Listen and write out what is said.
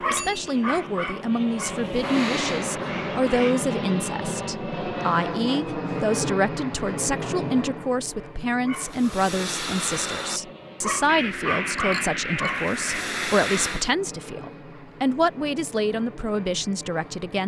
Especially noteworthy among these forbidden wishes are those of incest, i.e., those directed towards sexual intercourse with parents and brothers and sisters. Society feels towards such intercourse, or at least pretends to feel, and what weight is laid on the prohibitions directed against